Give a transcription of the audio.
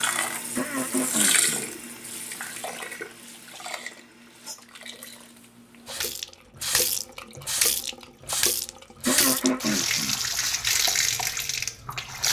(no speech)